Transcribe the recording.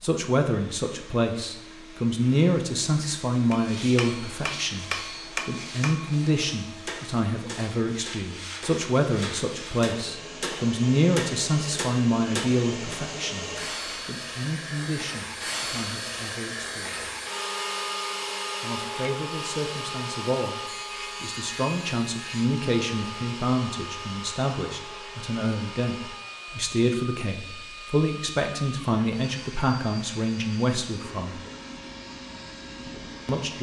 Such weather in such a place comes nearer to satisfying my ideal of perfection than any condition that I have ever experienced. Such weather in such a place comes nearer to satisfying my ideal of perfection than any condition that I have ever experienced. The most favourable circumstance of all is the strong chance of communication with Cape Armitage being established at an early day. We steered for the Cape, fully expecting to find the edge of the pack ice ranging westward from it. Much